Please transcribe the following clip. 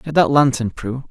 Get that lantern, Prue.